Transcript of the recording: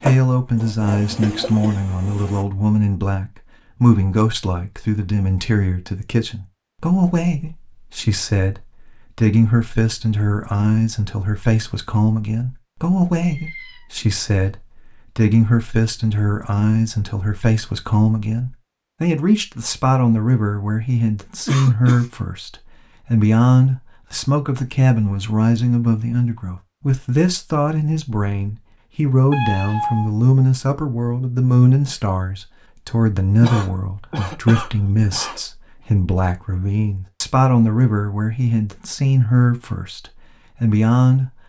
Hale opened his eyes next morning on the little old woman in black, moving ghost-like through the dim interior to the kitchen. "Go away," she said, digging her fist into her eyes until her face was calm again. "Go away," she said, digging her fist into her eyes until her face was calm again. They had reached the spot on the river where he had seen her first, and beyond, the smoke of the cabin was rising above the undergrowth. With this thought in his brain, he rode down from the luminous upper world of the moon and stars toward the nether world of drifting mists and black ravines. The spot on the river where he had seen her first, and beyond,